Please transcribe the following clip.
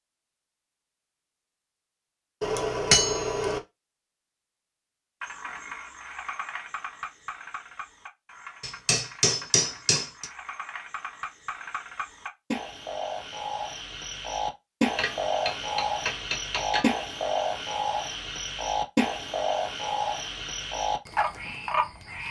(no speech)